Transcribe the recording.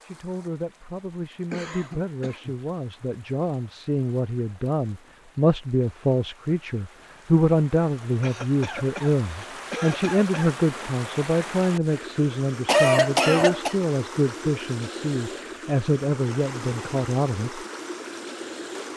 He told her that probably she might be better as she was, that John, seeing what he had done, must be a false creature, who would undoubtedly have used her ill. And she ended her good counsel by trying to make Susan understand that there was still as good fish in the sea as had ever yet been caught out of it.